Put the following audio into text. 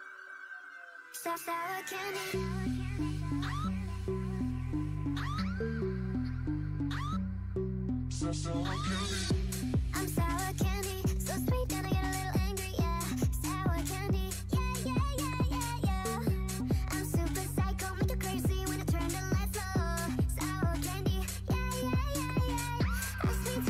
Sour candy. I'm sour candy, so sweet, then I get a little angry, yeah. Sour candy, yeah. I'm super psycho, make you crazy when I turn the lights low. Sour candy, yeah. I sweet